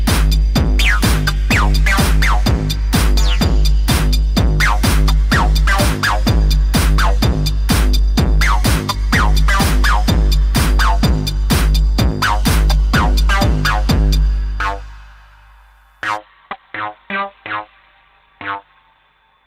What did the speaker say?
(no speech)